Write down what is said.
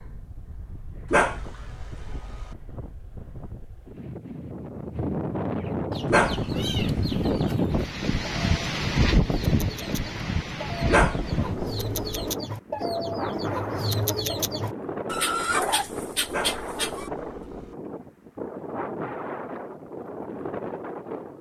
(no speech)